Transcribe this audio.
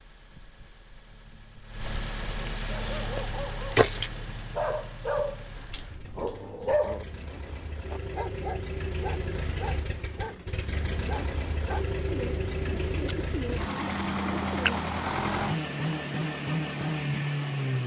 (no speech)